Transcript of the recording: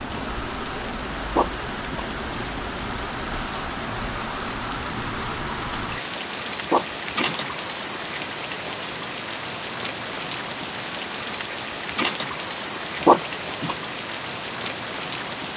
(no speech)